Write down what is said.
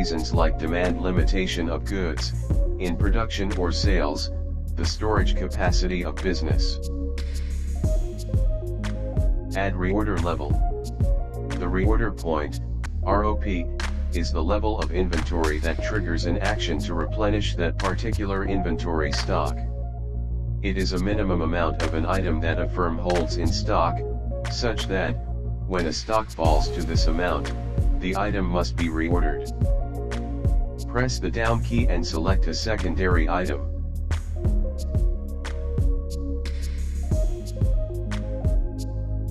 reasons like demand limitation of goods, in production or sales, the storage capacity of business. Add reorder level. The reorder point, ROP, is the level of inventory that triggers an action to replenish that particular inventory stock. It is a minimum amount of an item that a firm holds in stock, such that, when a stock falls to this amount, the item must be reordered. Press the down key and select a secondary item.